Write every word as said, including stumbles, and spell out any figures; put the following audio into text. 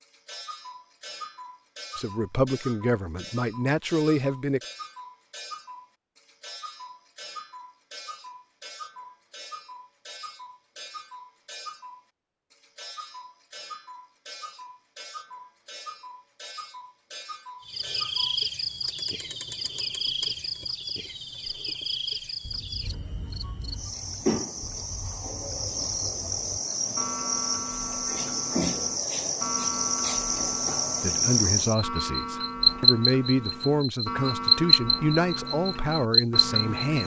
of Republican government might naturally have been under his auspices. Whatever may be the forms of the Constitution, unites all power in the same hand.